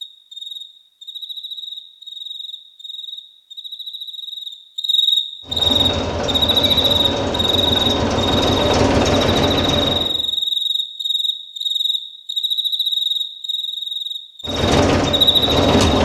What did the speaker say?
(no speech)